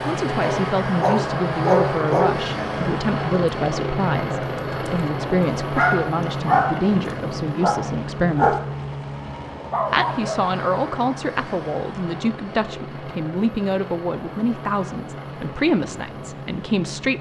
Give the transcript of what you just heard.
Once or twice he felt he was used to give the order for a rush, and to attempt the village by surprise, but his experience quickly admonished him of the danger of so useless an experiment. And he saw an earl called Sir Ethelwold and the Duke of Dutchmen came leaping out of a wood with many thousands, and Priamus knights, and came straight